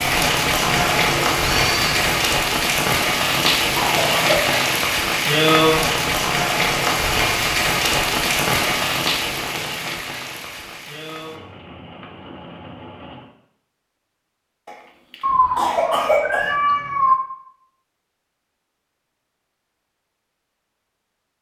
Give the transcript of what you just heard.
(no speech)